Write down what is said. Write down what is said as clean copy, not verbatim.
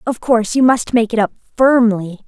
Of course, you must make it up firmly.